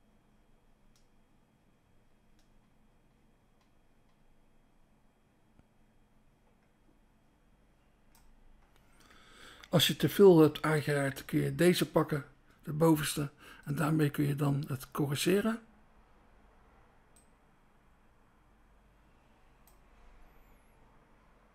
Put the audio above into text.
Als je te veel hebt aangeraakt, kun je deze pakken, de bovenste, en daarmee kun je dan het corrigeren.